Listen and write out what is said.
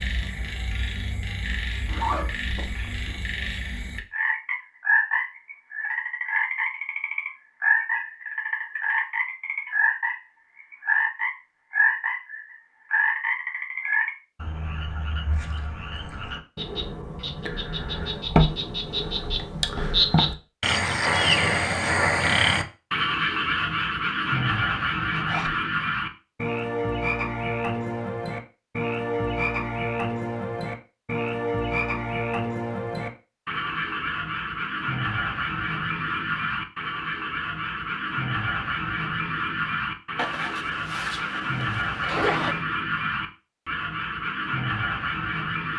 (no speech)